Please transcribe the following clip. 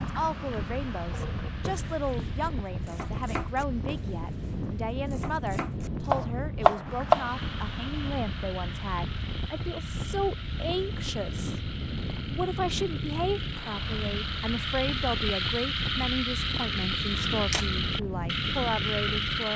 It's all full of rainbows, just little young rainbows that haven't grown big yet, and Diana's mother told her it was broken off a hanging lamp they once had. I feel so anxious. What if I shouldn't behave properly? I'm afraid there'll be a great many disappointments in store for you through life," corroborated Flora.